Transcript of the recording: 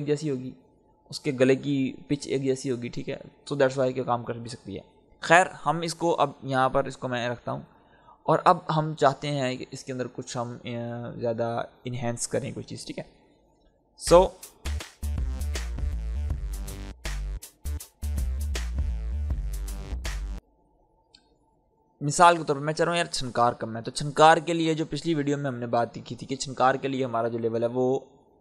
जैसी होगी, उसके गले की पिच एक जैसी होगी, ठीक है, तो दैट्स वाई के काम कर भी सकती है। खैर हम इसको अब यहाँ पर इसको मैं रखता हूँ और अब हम चाहते हैं कि इसके अंदर कुछ हम ज़्यादा इन्हेंस करें कोई चीज़, ठीक है। सो मिसाल के तौर पर मैं चाह रहा हूँ यार छनकार कम है, तो छनकार के लिए जो पिछली वीडियो में हमने बात की थी कि छनकार के लिए हमारा जो लेवल है वो